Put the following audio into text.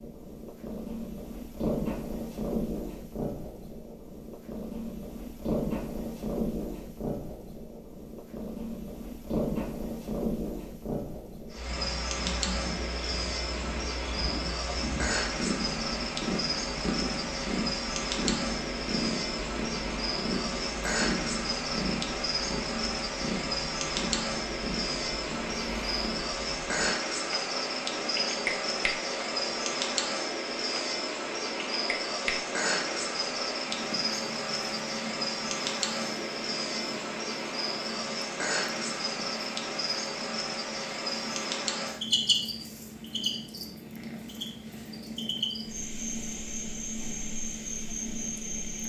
(no speech)